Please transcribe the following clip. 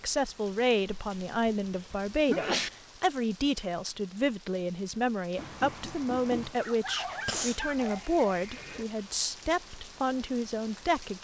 successful raid upon the island of Barbados. Every detail stood vividly in his memory up to the moment at which, returning aboard, he had stepped onto his own deck again.